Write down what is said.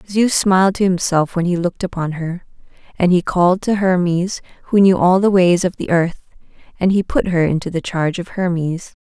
Zeus smiled to himself when he looked upon her, and he called to Hermes, who knew all the ways of the earth, and he put her into the charge of Hermes.